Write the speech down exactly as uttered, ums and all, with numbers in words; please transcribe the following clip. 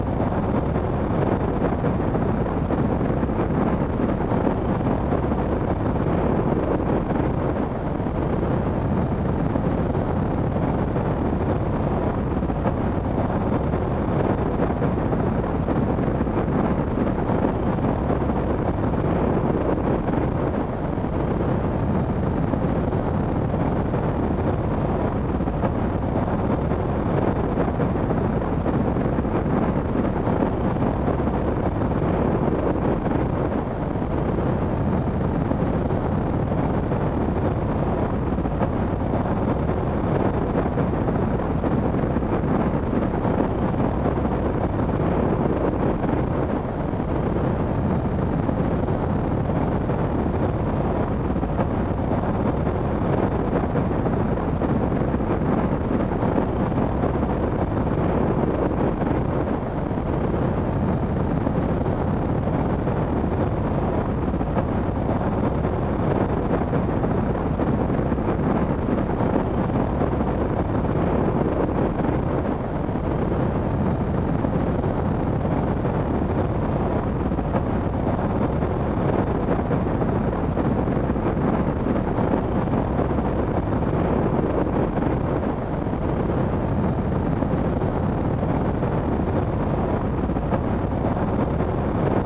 (no speech)